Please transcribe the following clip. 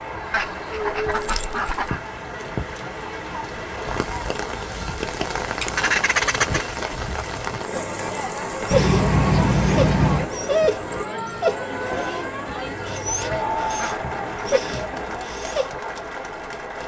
(no speech)